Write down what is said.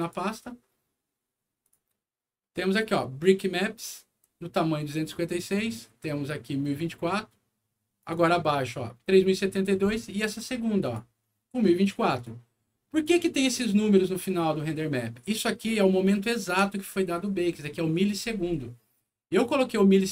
na pasta. Temos aqui, ó, Brick Maps, no tamanho 256. Temos aqui 1024. Agora abaixo, ó, 3072. E essa segunda, ó, 1024. Por que que tem esses números no final do render map? Isso aqui é o momento exato que foi dado o bake. Isso aqui é o milissegundo. Eu coloquei o milissegundo